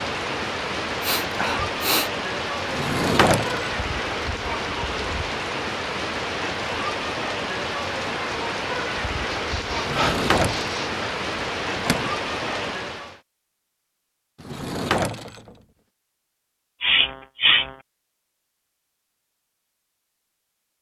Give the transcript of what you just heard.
(no speech)